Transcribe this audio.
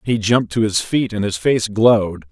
He jumped to his feet and his face glowed.